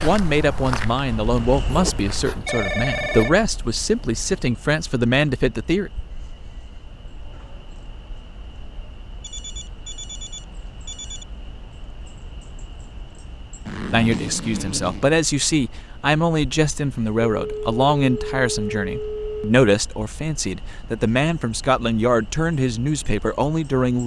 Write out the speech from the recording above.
One made up one's mind the lone wolf must be a certain sort of man. The rest was simply sifting France for the man to fit the theory. Lanyard excused himself, but as you see, I am only just in from the railroad, a long and tiresome journey. Noticed, or fancied, that the man from Scotland Yard turned his newspaper only during